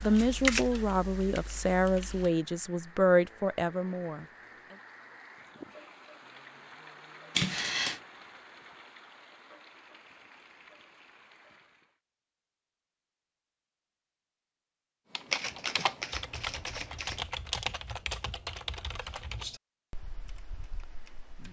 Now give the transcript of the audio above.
The miserable robbery of Sarah's wages was buried forevermore.